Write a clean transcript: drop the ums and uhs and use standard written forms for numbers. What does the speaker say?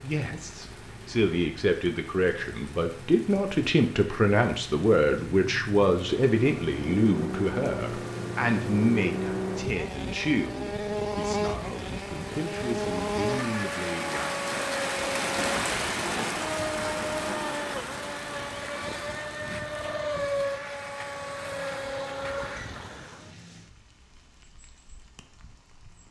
Yes. Sylvie accepted the correction, but did not attempt to pronounce the word, which was evidently new to her. And may I tell you, he snarled, contemptuously bending the blade round.